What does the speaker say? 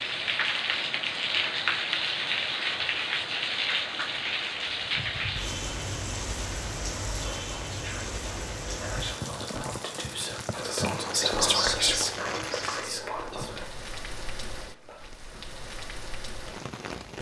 (no speech)